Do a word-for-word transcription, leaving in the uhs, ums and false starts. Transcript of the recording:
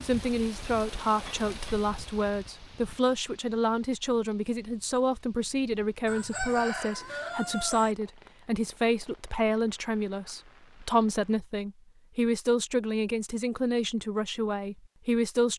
Something in his throat half-choked the last words. The flush which had alarmed his children because it had so often preceded a recurrence of paralysis had subsided, and his face looked pale and tremulous. Tom said nothing. He was still struggling against his inclination to rush away. He was still